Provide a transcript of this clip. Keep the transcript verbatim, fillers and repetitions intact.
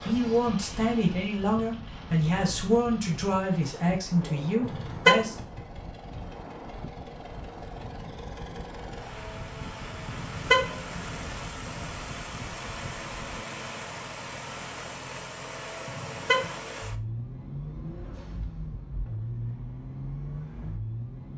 He won't stand it any longer, and he has sworn to drive his axe into you. Yes?